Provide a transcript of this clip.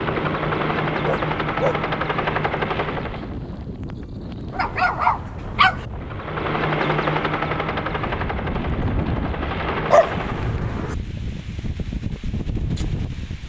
(no speech)